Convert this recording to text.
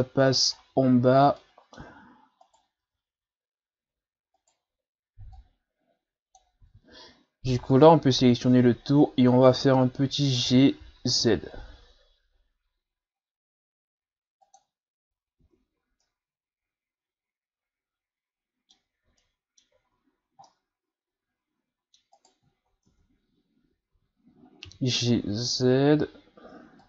passe en bas. Du coup là on peut sélectionner le tour et on va faire un petit GZ. GZ.